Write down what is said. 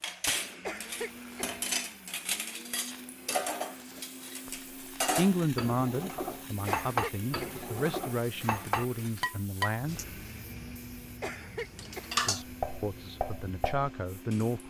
England demanded, among other things, the restoration of the buildings and the land, the ports of the Nechako, the North